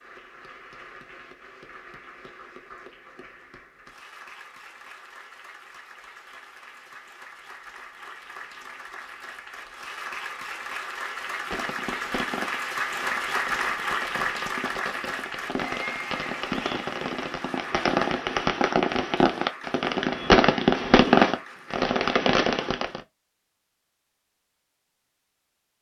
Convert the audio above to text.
(no speech)